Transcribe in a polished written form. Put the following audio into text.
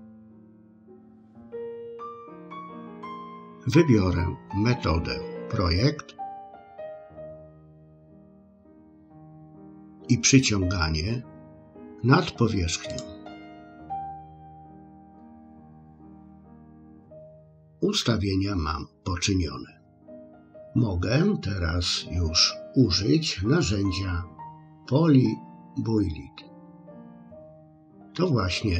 Wybiorę metodę projekt i przyciąganie nad powierzchnią. Ustawienia mam poczynione. Mogę teraz już użyć narzędzia Polybuild. To właśnie